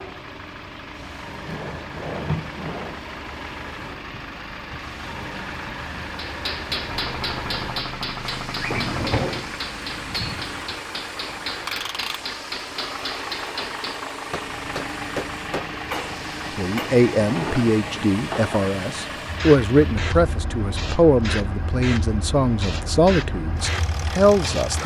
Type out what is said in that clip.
A.M., Ph.D., F.R.S., who has written a preface to his Poems of the Plains and Songs of the Solitudes, tells us